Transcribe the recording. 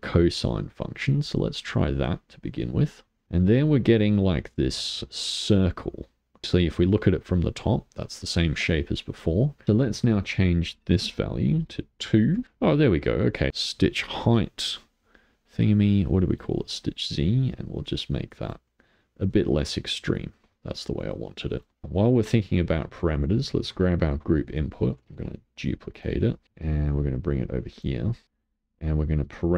cosine function. So let's try that to begin with. And then we're getting like this circle. So if we look at it from the top, that's the same shape as before. So let's now change this value to 2. Oh, there we go. Okay. Stitch height thingamy. What do we call it? Stitch Z. And we'll just make that a bit less extreme. That's the way I wanted it. While we're thinking about parameters, let's grab our group input. I'm going to duplicate it and we're going to bring it over here. And we're going to